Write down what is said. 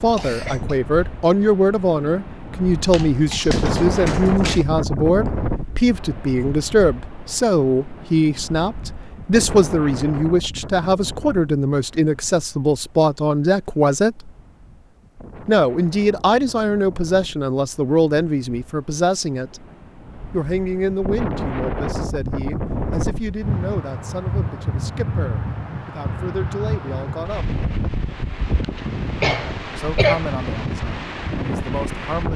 "Father," I quavered, "on your word of honor, can you tell me whose ship this is and whom she has aboard?" Peeved at being disturbed. "So," he snapped, "this was the reason you wished to have us quartered in the most inaccessible spot on deck, was it?" "No, indeed, I desire no possession unless the world envies me for possessing it." "You're hanging in the wind, Eumolpus," said he, "as if you didn't know that son of a bitch of a skipper." Without further delay, we all got up. So common on the outside is the most harmless